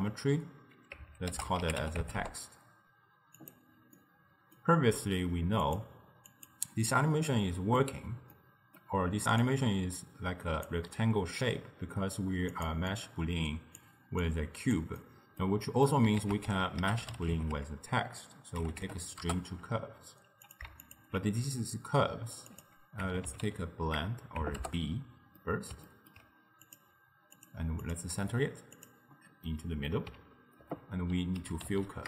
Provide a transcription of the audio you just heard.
geometry. Let's call that as a text. Previously, we know this animation is working, or this animation is like a rectangle shape because we mesh Boolean with a cube, which also means we can mesh Boolean with a text. So we take a string to curves. But this is curves. Let's take a blend or a B first, and let's center it into the middle, and we need to fill curve.